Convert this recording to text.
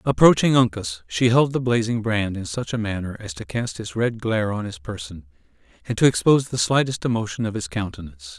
Approaching Uncas, she held the blazing brand in such a manner as to cast its red glare on his person, and to expose the slightest emotion of his countenance.